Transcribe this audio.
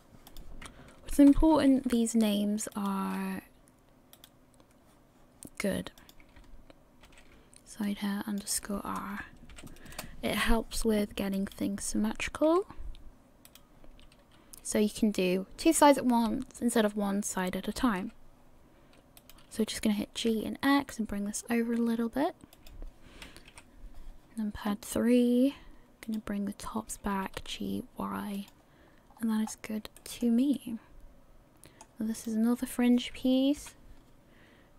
What's important, these names are good. Sidehair _R. It helps with getting things symmetrical. So you can do 2 sides at once instead of 1 side at a time. So we're just going to hit G and X and bring this over a little bit. Numpad 3, going to bring the tops back, G, Y, and that is good to me. Now this is another fringe piece.